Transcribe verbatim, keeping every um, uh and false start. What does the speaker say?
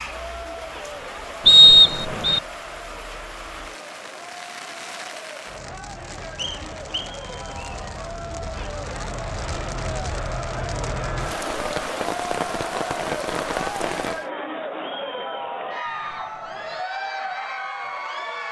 (no speech)